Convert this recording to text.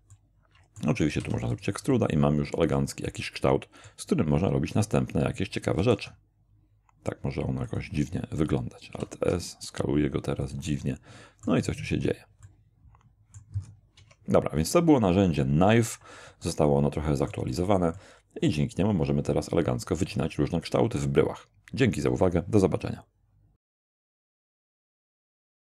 Oczywiście tu można zrobić ekstruda i mam już elegancki jakiś kształt, z którym można robić następne jakieś ciekawe rzeczy. Tak może on jakoś dziwnie wyglądać. Alt S, skaluję go teraz dziwnie. No i coś tu się dzieje. Dobra, więc to było narzędzie Knife. Zostało ono trochę zaktualizowane i dzięki niemu możemy teraz elegancko wycinać różne kształty w bryłach. Dzięki za uwagę, do zobaczenia.